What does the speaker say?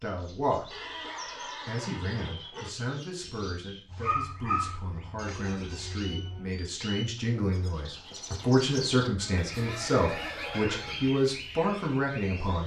Thou what? As he ran, the sound of his spurs and of his boots upon the hard ground of the street made a strange jingling noise, a fortunate circumstance in itself, which he was far from reckoning upon.